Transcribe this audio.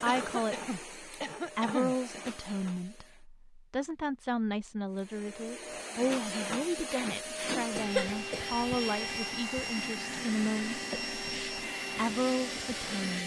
I call it Averil's Atonement. Doesn't that sound nice and alliterative? Oh, have you really begun it? Cried Diana, all alight with eager interest in a moment. Averil's Atonement.